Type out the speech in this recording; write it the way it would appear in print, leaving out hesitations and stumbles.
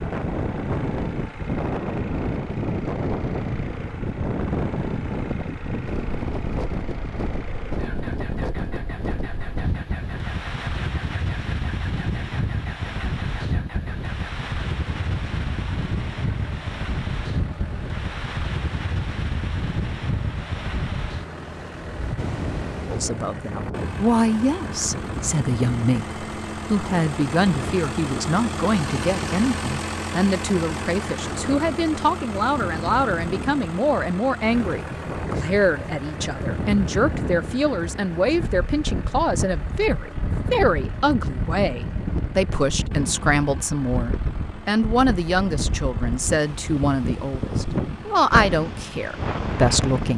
Above them. "Why, yes," said the young mate, who had begun to fear he was not going to get anything. And the two little crayfishes, who had been talking louder and louder and becoming more and more angry, glared at each other and jerked their feelers and waved their pinching claws in a very, very ugly way. They pushed and scrambled some more, and one of the youngest children said to one of the oldest, "Well, I don't care." Best looking